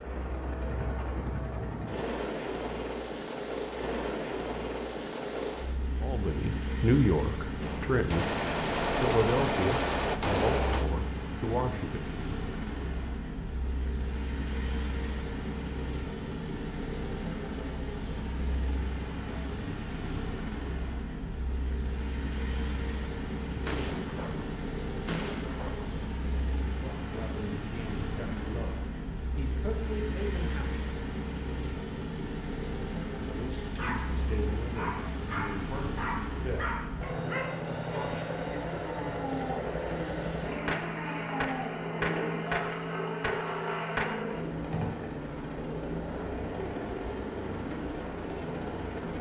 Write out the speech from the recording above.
Albany, New York, Trenton, Philadelphia, and Baltimore to Washington. He's perfectly safe and happy. Stable and ready. New partner, Beth.